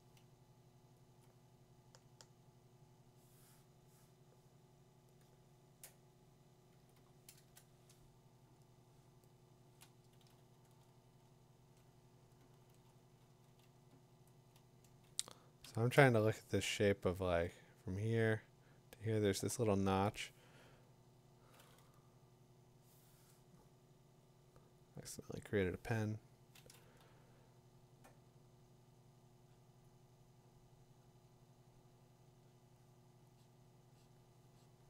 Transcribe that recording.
So I'm trying to look at this shape of like from here to here, there's this little notch. I accidentally created a pen.